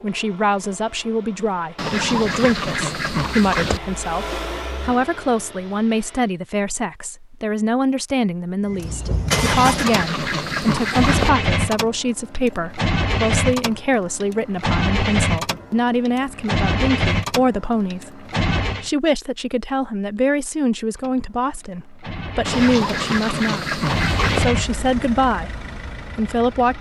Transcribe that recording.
When she rouses up, she will be dry, and she will drink this, he muttered to himself. However closely one may study the fair sex, there is no understanding them in the least. He paused again, and took from his pocket several sheets of paper, closely and carelessly written upon in pencil, not even asking about Dinky or the ponies. She wished that she could tell him that very soon she was going to Boston, but she knew that she must not. So she said goodbye, and Philip walked